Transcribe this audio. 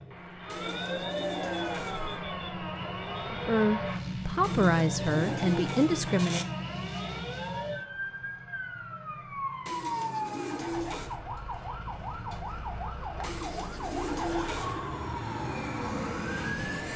Or pauperize her and be indiscriminate.